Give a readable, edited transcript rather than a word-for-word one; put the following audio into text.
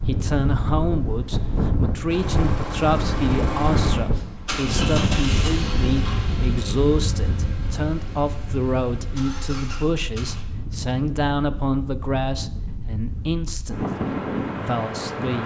It's an Homewood, but reaching Petrovsky Ostrov is so completely exhausted, turned off the road into the bushes, sank down upon the grass, and instantly fell asleep.